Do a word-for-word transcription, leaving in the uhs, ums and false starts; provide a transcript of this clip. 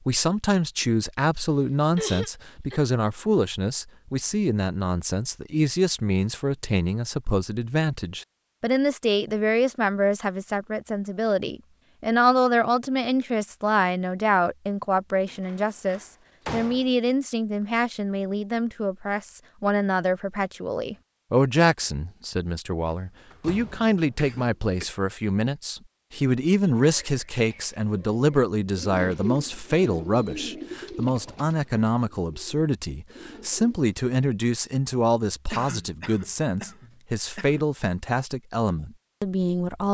We sometimes choose absolute nonsense because in our foolishness we see in that nonsense the easiest means for attaining a supposed advantage. But in the state, the various members have a separate sensibility, and although their ultimate interests lie, no doubt, in cooperation and justice, their immediate instinct and passion may lead them to oppress one another perpetually. "Oh, Jackson," said Mister Waller, "will you kindly take my place for a few minutes?" He would even risk his cakes and would deliberately desire the most fatal rubbish, the most uneconomical absurdity, simply to introduce into all this positive good sense his fatal fantastic element. The being would all